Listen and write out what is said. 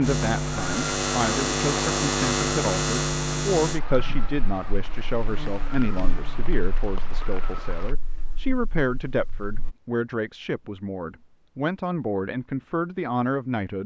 of that time, either because circumstances had altered, or because she did not wish to show herself any longer severe towards the skilful sailor, she repaired to Deptford, where Drake's ship was moored, went on board and conferred the honour of knighthood